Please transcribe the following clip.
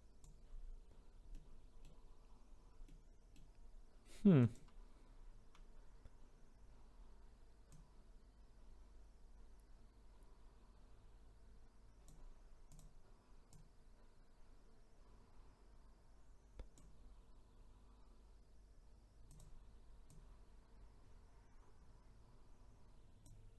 (no speech)